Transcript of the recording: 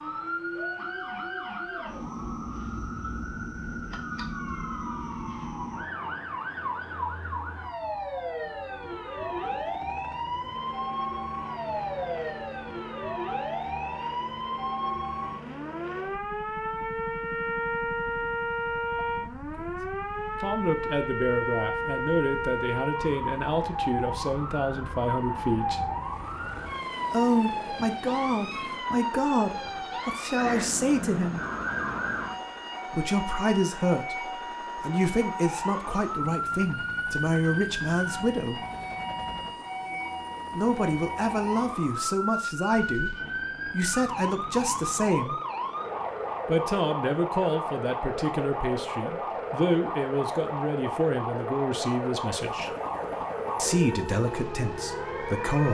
Tom looked at the barograph and noted that they had attained an altitude of 7,500 feet. Oh, my God, what shall I say to him? But your pride is hurt, and you think it's not quite the right thing to marry a rich man's widow. Nobody will ever love you so much as I do. You said I look just the same. But Tom never called for that particular pastry, though it was gotten ready for him when the girl received this message. See the delicate tints, the color